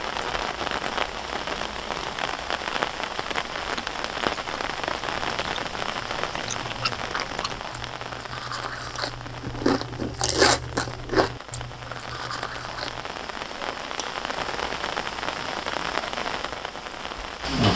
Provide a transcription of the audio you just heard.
(no speech)